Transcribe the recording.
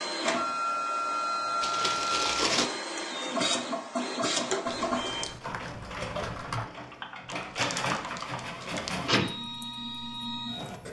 (no speech)